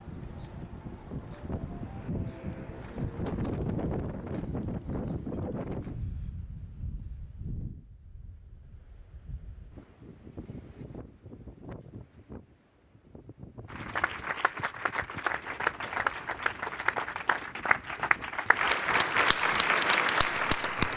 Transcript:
(no speech)